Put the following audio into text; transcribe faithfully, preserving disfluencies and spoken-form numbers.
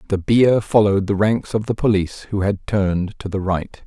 The bier followed the ranks of the police, who had turned to the right.